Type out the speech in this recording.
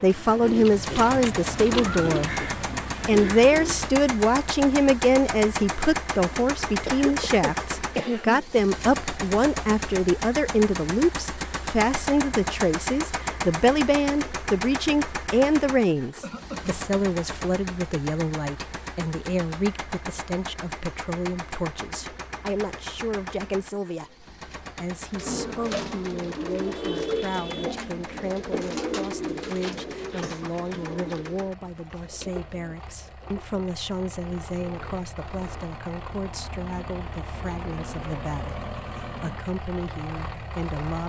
They followed him as far as the stable door, and there stood watching him again as he put the horse between the shafts, got them up one after the other into the loops, fastened the traces, the belly band, the breeching, and the reins. The cellar was flooded with a yellow light, and the air reeked with the stench of petroleum torches. "I am not sure of Jack and Sylvia." As he spoke he made way for a crowd which came trampling across the bridge and along the river wall by the d'Orsay barracks. From the Champs Elysees and across the Place de la Concorde straggled the fragments of the battle, a company here and a mob